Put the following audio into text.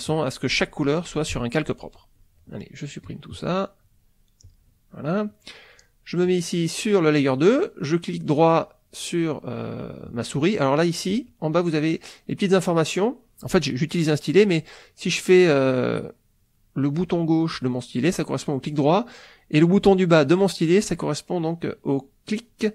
façon à ce que chaque couleur soit sur un calque propre. Allez, je supprime tout ça. Voilà. Je me mets ici sur le layer 2, je clique droit sur ma souris. Alors là, ici, en bas, vous avez les petites informations. En fait, j'utilise un stylet, mais si je fais le bouton gauche de mon stylet, ça correspond au clic droit, et le bouton du bas de mon stylet, ça correspond donc au clic